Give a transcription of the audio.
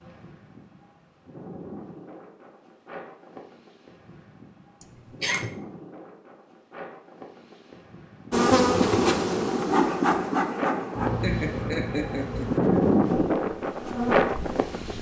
(no speech)